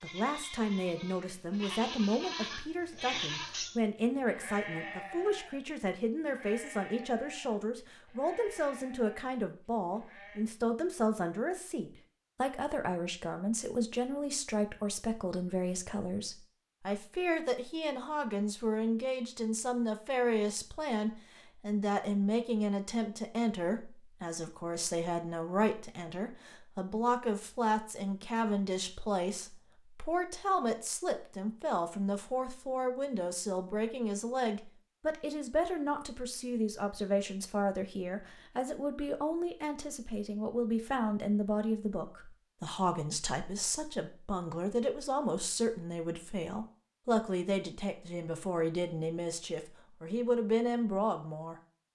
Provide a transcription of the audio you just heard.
The last time they had noticed them was at the moment of Peter's ducking, when, in their excitement, the foolish creatures had hidden their faces on each other's shoulders, rolled themselves into a kind of ball, and stowed themselves under a seat. Like other Irish garments, it was generally striped or speckled in various colors. I fear that he and Hoggins were engaged in some nefarious plan, and that in making an attempt to enter, as of course they had no right to enter, a block of flats in Cavendish Place, poor Talbot slipped and fell from the 4th floor window-sill, breaking his leg. But it is better not to pursue these observations farther here, as it would be only anticipating what will be found in the body of the book. The Hoggins type is such a bungler that it was almost certain they would fail. Luckily they detected him before he did any mischief, or he would have been in Broadmoor.